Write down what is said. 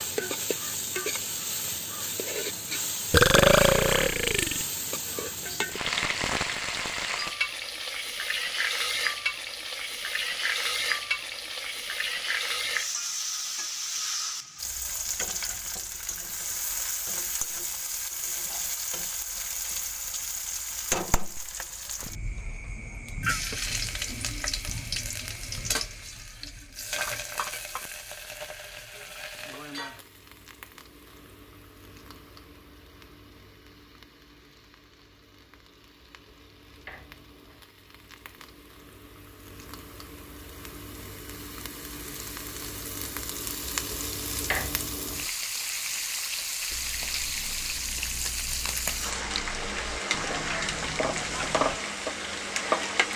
(no speech)